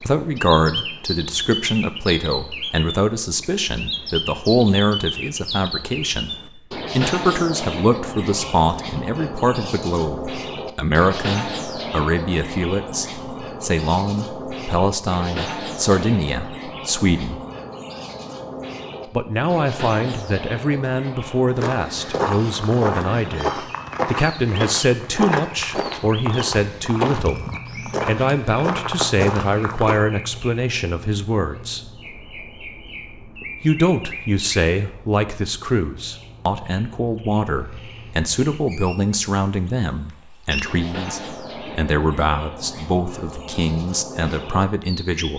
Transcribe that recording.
Without regard to the description of Plato, and without a suspicion that the whole narrative is a fabrication, interpreters have looked for the spot in every part of the globe: America, Arabia Felix, Ceylon, Palestine, Sardinia, Sweden. But now I find that every man before the mast knows more than I did. The captain has said too much, or he has said too little, and I am bound to say that I require an explanation of his words. You don't, you say, like this cruise. Hot and cold water, and suitable buildings surrounding them, and trees, and there were baths both of kings and of private individuals.